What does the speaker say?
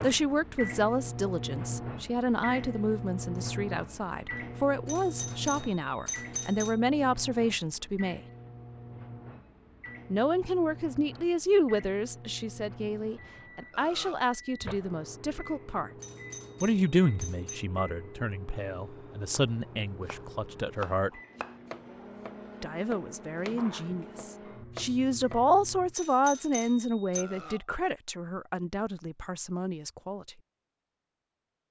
Though she worked with zealous diligence, she had an eye to the movements in the street outside, for it was shopping hour, and there were many observations to be made. "No one can work as neatly as you, Withers," she said gaily, "and I shall ask you to do the most difficult part." "What are you doing to me?" she muttered, turning pale, and a sudden anguish clutched at her heart. Diva was very ingenious. She used up all sorts of odds and ends in a way that did credit to her undoubtedly parsimonious quality.